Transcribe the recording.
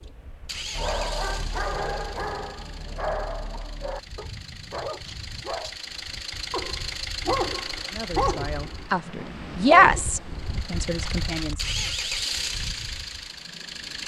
Another trial. Alfred. Yes! Answered his companions.